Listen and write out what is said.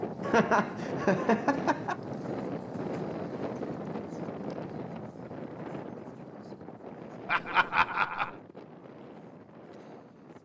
(no speech)